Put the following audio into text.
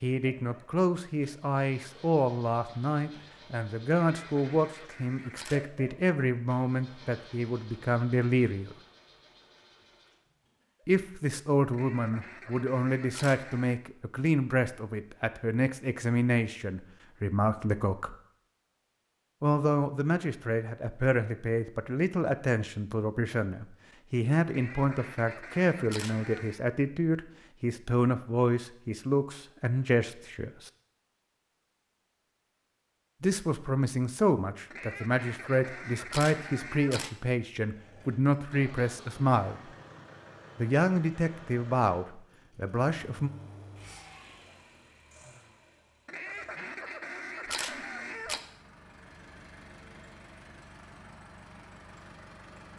He did not close his eyes all last night, and the guards who watched him expected every moment that he would become delirious. If this old woman would only decide to make a clean breast of it at her next examination, remarked Lecoq. Although the magistrate had apparently paid but little attention to the prisoner, he had in point of fact carefully noted his attitude, his tone of voice, his looks and gestures. This was promising so much that the magistrate, despite his preoccupation, could not repress a smile. The young detective bowed, a blush of